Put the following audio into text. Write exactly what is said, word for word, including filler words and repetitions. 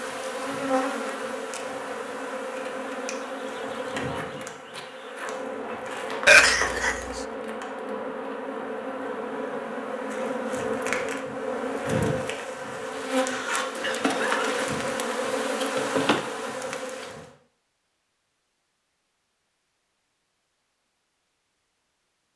(no speech)